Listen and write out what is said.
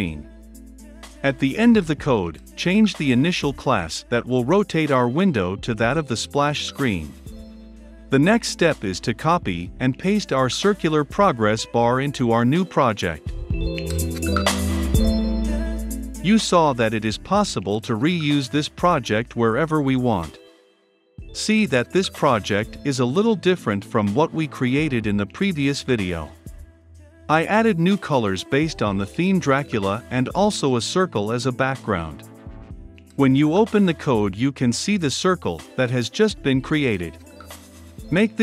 At the end of the code, change the initial class that will rotate our window to that of the splash screen. The next step is to copy and paste our circular progress bar into our new project. You saw that it is possible to reuse this project wherever we want. See that this project is a little different from what we created in the previous video. I added new colors based on the theme Dracula and also a circle as a background. When you open the code, you can see the circle that has just been created. Make